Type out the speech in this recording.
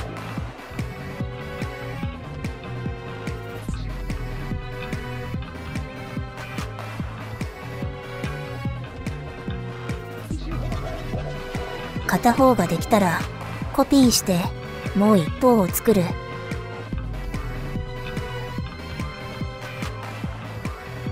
片方ができたらコピーしてもう一方を作る。